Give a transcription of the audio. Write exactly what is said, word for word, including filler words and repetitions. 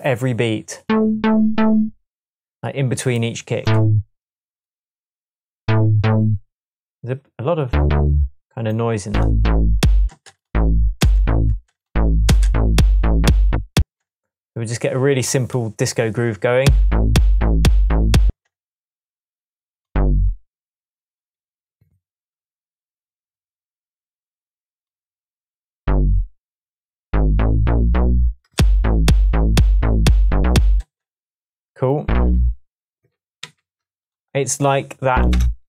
every beat, like in between each kick. There's a, a lot of kind of noise in that. We just get a really simple disco groove going. Cool. It's like that